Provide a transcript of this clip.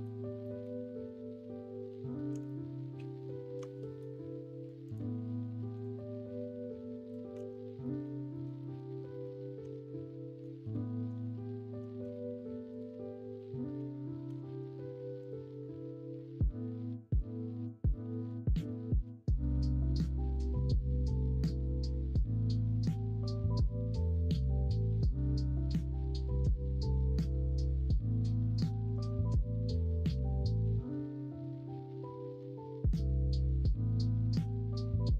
(no speech)